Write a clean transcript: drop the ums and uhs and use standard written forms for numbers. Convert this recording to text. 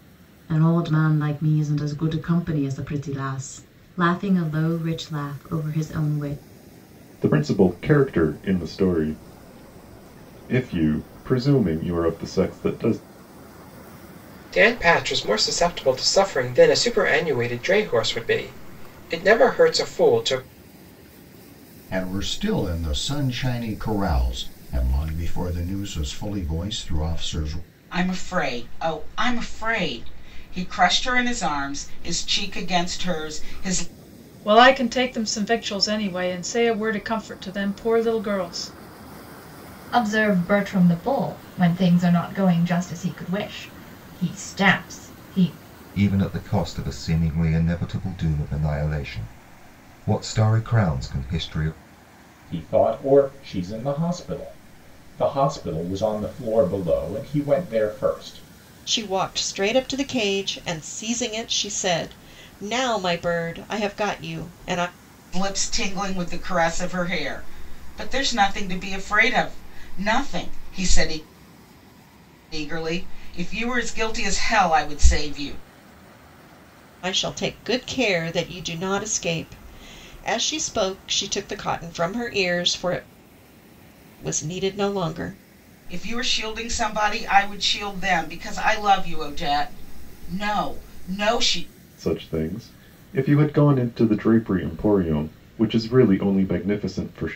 An old man like me isn't as good a company as the pretty lass, laughing a low, rich laugh over his own wit. The principal character in the story. If you, presuming you are of the sex that does... Dan Patch was more susceptible to suffering than a superannuated dray horse would be. It never hurts a fool to... And we're still in the sunshiny corrals, and long before the news was fully voiced through officers... I'm afraid. Oh, I'm afraid. He crushed her in his arms, his cheek against hers, his... Well, I can take them some victuals anyway, and say a word of comfort to them poor little girls. Observe Bertram the bull, when things are not going just as he could wish. He stamps. Even at the cost of a seemingly inevitable doom of annihilation. What starry crowns can history... He thought, or she's in the hospital. The hospital was on the floor below, and he went there first. She walked straight up to the cage, and seizing it, she said, "Now, my bird, I have got you, and I..." Lips tingling with the caress of her hair. "But there's nothing to be afraid of. Nothing," he said eagerly. "If you were as guilty as hell, I would save you. I shall take good care that you do not escape." As she spoke, she took the cotton from her ears, for it was needed no longer. "If you were shielding somebody, I would shield them, because I love you, Odette." No, she... Such things. If you had gone into the Drapery Emporium, which is really only magnificent for...